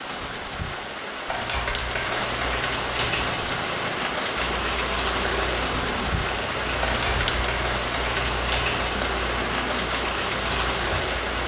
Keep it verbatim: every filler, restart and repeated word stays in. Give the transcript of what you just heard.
(no speech)